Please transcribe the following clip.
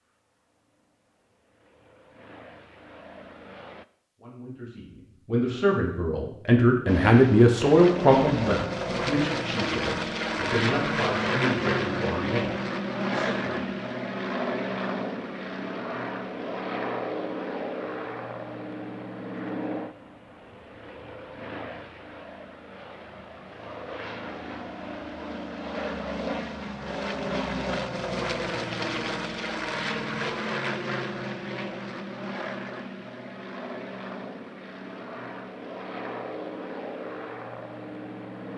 One winter's evening, when the servant girl entered and handed me a soiled, crumpled letter, which she said had been left by Henry Barnwell.